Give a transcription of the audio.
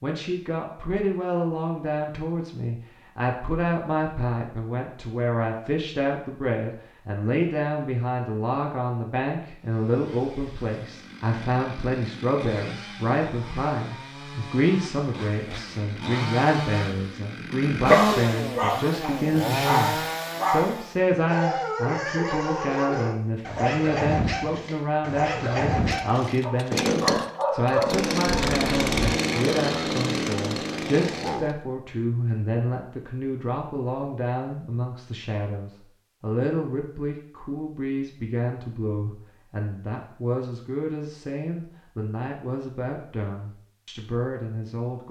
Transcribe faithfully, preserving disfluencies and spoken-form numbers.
When she got pretty well along down towards me, I put out my pipe and went to where I fished out the bread and lay down behind a log on the bank in a little open place. I found plenty strawberries, ripe and fine, and green summer grapes, and green raspberries, and green blackberries were just beginning to shine. So, says I, I'll keep a lookout, and if any of them floating around after me, I'll give them a shot. So I took my paddle and slid out from shore, just a step or two, and then let the canoe drop along down amongst the shadows. A little ripply, cool breeze began to blow, and that was as good as saying the night was about done. The bird and his old